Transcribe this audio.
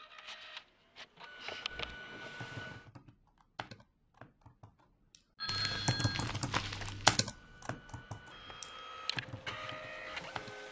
(no speech)